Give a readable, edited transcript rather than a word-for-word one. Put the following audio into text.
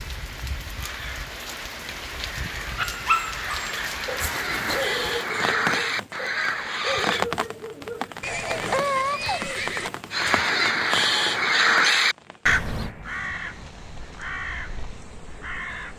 (no speech)